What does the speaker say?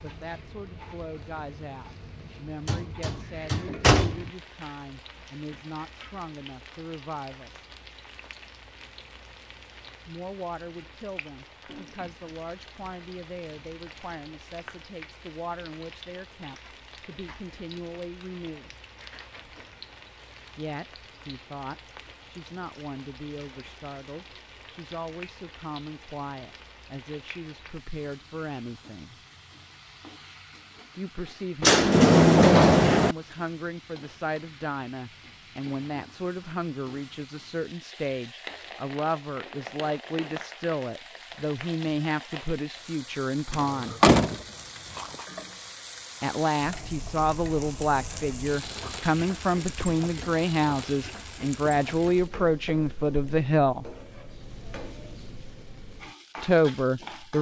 But that sort of flow dies out. Memory gets sadly diluted with time and is not strong enough to revive us. More water would kill them because the large quantity of air they require necessitates the water in which they are kept to be continually renewed. Yet, he thought, she's not one to be over-startled. She's always so calm and quiet, as if she was prepared for anything. You perceive him was hungering for the sight of Dinah, and when that sort of hunger reaches a certain stage, a lover is likely to still it, though he may have to put his future in pawn. At last he saw the little black figure coming from between the gray houses and gradually approaching the foot of the hill. Tober, the